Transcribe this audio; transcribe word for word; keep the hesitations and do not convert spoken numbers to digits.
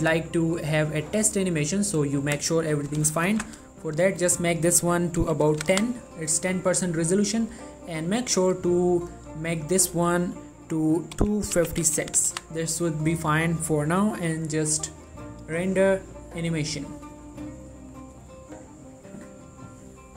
like to have a test animation, so you make sure everything's fine. For that, just make this one to about ten, it's ten percent resolution, and make sure to make this one to two fifty-six. This would be fine for now, and just render animation.